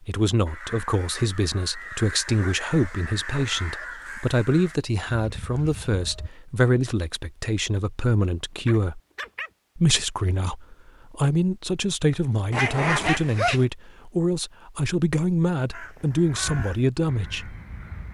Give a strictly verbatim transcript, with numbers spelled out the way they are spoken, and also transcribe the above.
It was not, of course, his business to extinguish hope in his patient, but I believe that he had, from the first, very little expectation of a permanent cure. "Missus Greenow, I am in such a state of mind that I must put an end to it, or else I shall be going mad and doing somebody a damage."